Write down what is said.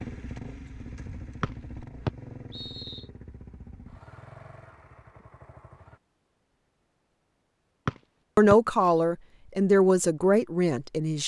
No collar, and there was a great rent in his